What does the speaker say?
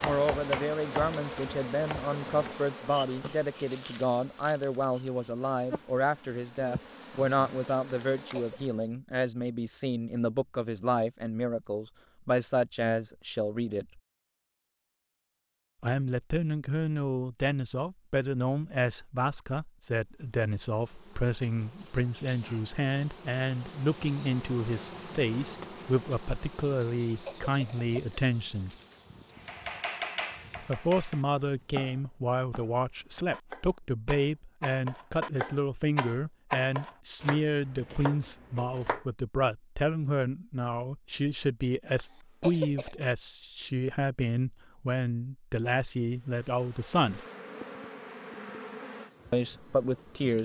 Moreover, the very garments which had been on Cuthbert's body, dedicated to God, either while he was alive or after his death, were not without the virtue of healing, as may be seen in the book of his life and miracles, by such as shall read it. "I am Lieutenant Colonel Denísov, better known as Vaska," said Denísov, pressing Prince Andrew's hand and looking into his face with a particularly kindly attention. "The foster mother came while the watch slept, took the babe and cut his little finger, and smeared the queen's mouth with the blood, telling her now she should be as grieved as she had been when the lassie let out the sun," but with tears